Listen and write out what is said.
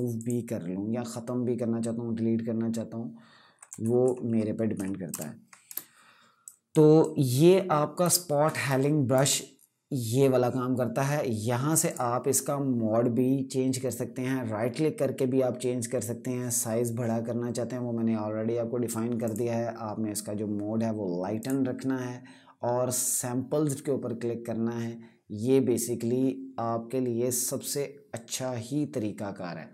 Move भी कर लूँ या ख़त्म भी करना चाहता हूँ, डिलीट करना चाहता हूँ, वो मेरे पे डिपेंड करता है। तो ये आपका स्पॉट हेलिंग ब्रश ये वाला काम करता है। यहाँ से आप इसका मोड भी चेंज कर सकते हैं, राइट क्लिक करके भी आप चेंज कर सकते हैं। साइज़ बड़ा करना चाहते हैं वो मैंने ऑलरेडी आपको डिफ़ाइन कर दिया है। आपने इसका जो मोड है वो लाइटन रखना है और सैम्पल्स के ऊपर क्लिक करना है। ये बेसिकली आपके लिए सबसे अच्छा ही तरीकाकार है।